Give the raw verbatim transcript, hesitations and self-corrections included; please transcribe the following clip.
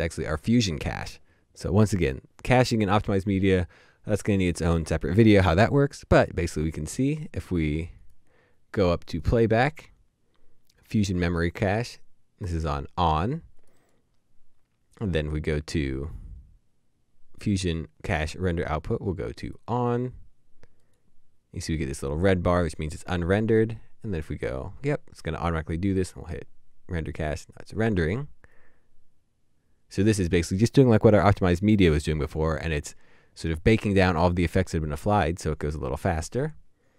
actually our Fusion cache. So once again, caching and optimized media, that's going to need its own separate video, how that works. But basically we can see if we go up to playback, Fusion memory cache, this is on on. And then we go to Fusion cache render output, we'll go to on. You see we get this little red bar, which means it's unrendered. And then if we go, yep, it's going to automatically do this, and we'll hit render cache, that's rendering. So this is basically just doing like what our optimized media was doing before, and it's sort of baking down all of the effects that have been applied, so it goes a little faster.